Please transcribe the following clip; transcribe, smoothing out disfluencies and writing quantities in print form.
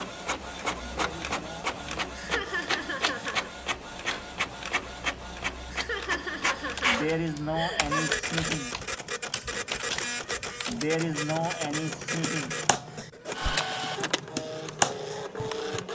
There is no any sneaking. There is no any sneaking.